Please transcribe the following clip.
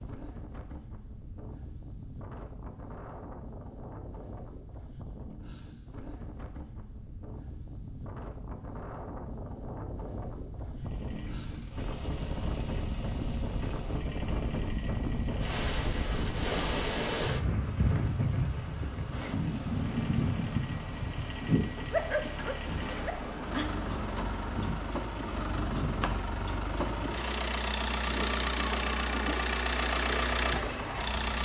(no speech)